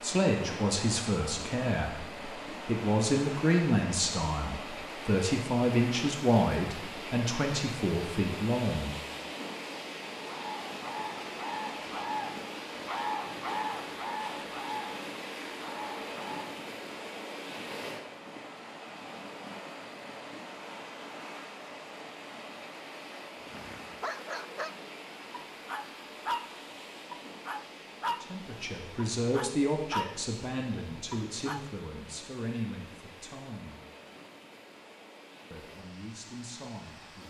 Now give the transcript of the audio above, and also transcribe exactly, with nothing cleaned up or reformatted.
Sledge was his first care. It was in the Greenland style, thirty-five inches wide and twenty-four feet long. Temperature preserves the objects abandoned to its influence for any length of time. Unused inside.